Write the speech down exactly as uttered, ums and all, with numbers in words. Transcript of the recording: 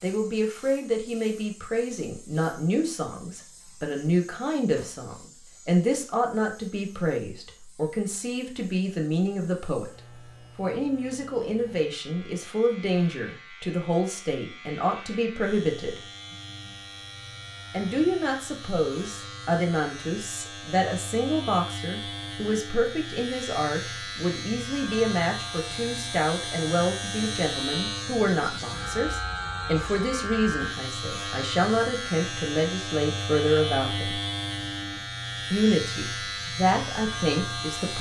They will be afraid that he may be praising not new songs, but a new kind of song. And this ought not to be praised, or conceived to be the meaning of the poet. For any musical innovation is full of danger to the whole state, and ought to be prohibited. And do you not suppose, Ademantus, that a single boxer, who is perfect in his art, would easily be a match for two stout and well-to-do gentlemen who were not boxers? And for this reason, I say, I shall not attempt to legislate further about them. Unity, that, I think, is the